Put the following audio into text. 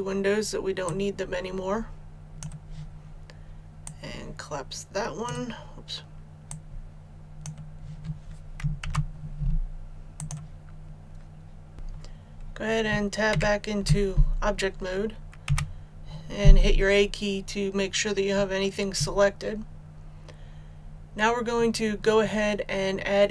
windows that we don't need them anymore. And collapse that one. Oops. Go ahead and tab back into object mode and hit your A key to make sure that you have anything selected. Now we're going to go ahead and add